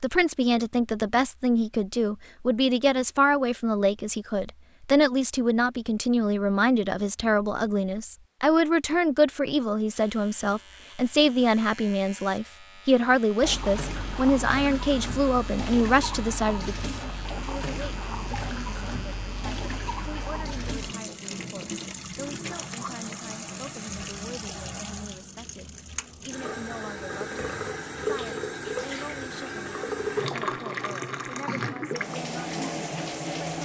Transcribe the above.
The prince began to think that the best thing he could do would be to get as far away from the lake as he could. Then at least he would not be continually reminded of his terrible ugliness. I would return good for evil, he said to himself, and save the unhappy man's life. He had hardly wished this when his iron cage flew open and he rushed to the side of the king. He was awake so he ordered him to retire to his court, though he still from time to time spoke of him as a worthy man whom he respected, even if he no longer loved him. "Sire, I am only a chivalry man and a poor girl, but nevertheless I dare not refuse you.